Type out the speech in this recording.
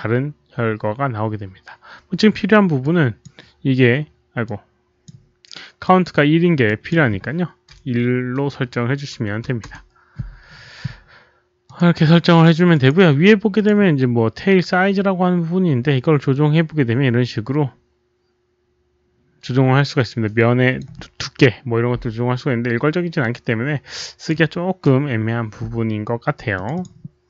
다른 결과가 나오게 됩니다. 지금 필요한 부분은 이게 카운트가 1인 게 필요하니까요. 1로 설정을 해주시면 됩니다. 이렇게 설정을 해주면 되고요. 위에 보게 되면 이제 테일 사이즈라고 하는 부분인데 이걸 조정해 보게 되면 이런 식으로 조정을 할 수가 있습니다. 면의 두께 이런 것들 조정할 수가 있는데 일괄적이진 않기 때문에 쓰기가 조금 애매한 부분인 것 같아요.